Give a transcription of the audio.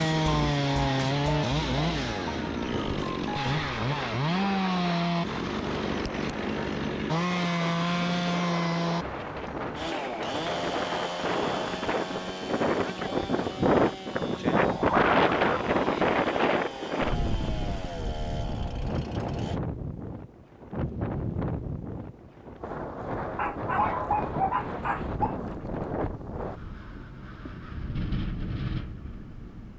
(no speech)